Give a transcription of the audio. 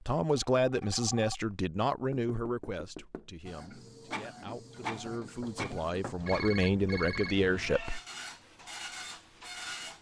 Tom was glad that Mrs. Nestor did not renew her request to him to get out the reserve food supply from what remained in the wreck of the airship.